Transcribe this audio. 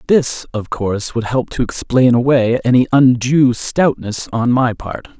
This, of course, would help to explain away any undue stoutness on my part.